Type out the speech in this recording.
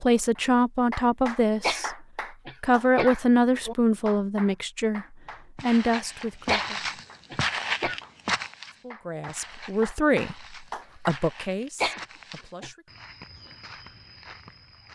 Place a chop on top of this, cover it with another spoonful of the mixture, and dust with crackers. Full grasp were 3: a bookcase, a plush